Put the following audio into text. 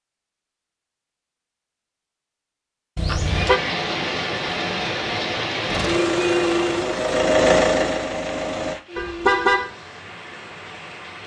(no speech)